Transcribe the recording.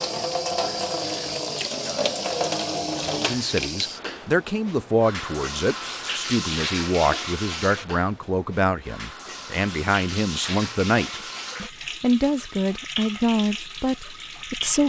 In cities, there came the fog towards it, stooping as he walked with his dark brown cloak about him, and behind him slunk the night. "And does good, I acknowledge, but it's so